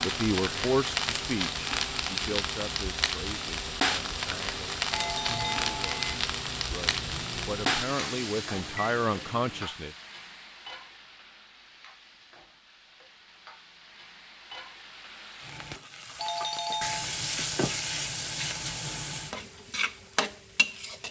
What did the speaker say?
If he were forced to speech, he built up his phrases upon the sound of a word, but apparently with entire unconsciousness.